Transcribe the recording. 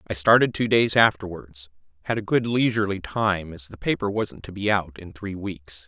I started 2 days afterwards, had a good leisurely time as the paper wasn't to be out in 3 weeks.